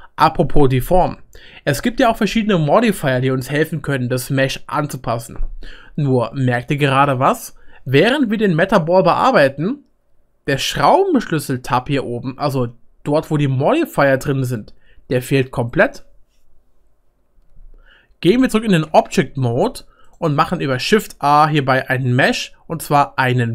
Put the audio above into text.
Apropos Deform. Es gibt ja auch verschiedene Modifier, die uns helfen können, das Mesh anzupassen. Nur, merkt ihr gerade was? Während wir den Metaball bearbeiten, der Schraubenschlüssel-Tab hier oben, also dort, wo die Modifier drin sind, der fehlt komplett. Gehen wir zurück in den Object Mode und machen über Shift A hierbei einen Mesh, und zwar einen